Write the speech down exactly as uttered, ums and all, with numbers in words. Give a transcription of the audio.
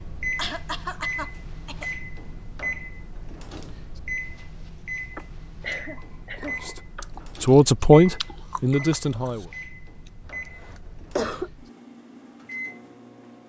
Towards a point in the distant highway.